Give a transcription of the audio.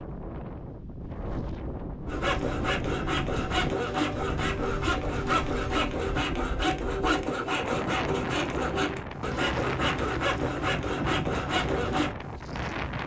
(no speech)